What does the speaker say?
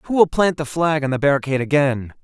Who will plant the flag on the barricade again?